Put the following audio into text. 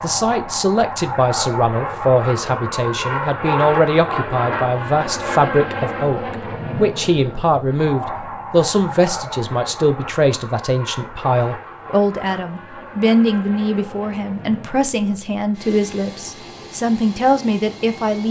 The site selected by Sir Ranulph for his habitation had been already occupied by a vast fabric of oak, which he in part removed, though some vestiges might still be traced of that ancient pile. Old Adam, bending the knee before him and pressing his hand to his lips. Something tells me that if I leave